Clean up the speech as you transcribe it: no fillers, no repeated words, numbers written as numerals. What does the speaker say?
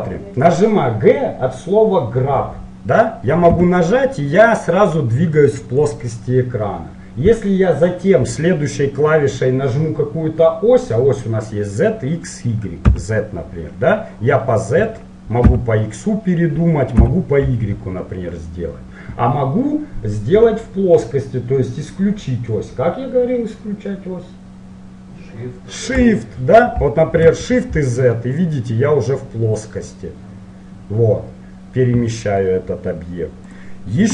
Нажимаю Г от слова grab. Да? Я могу нажать, и я сразу двигаюсь в плоскости экрана. Если я затем следующей клавишей нажму какую-то ось, а ось у нас есть Z, X, Y, Z, например, да? Я по Z могу по X передумать, могу по Y, например, сделать. А могу сделать в плоскости, то есть исключить ось. Как я говорил, исключать ось? Shift, да? Вот, например, Shift и Z, и видите, я уже в плоскости. Вот, перемещаю этот объект.